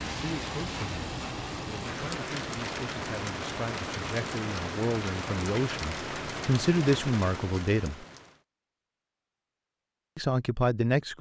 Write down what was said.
She is close to him. One of the things that these fishes have in describe the trajectory and whirlwind from the ocean, consider this remarkable datum. Occupied the next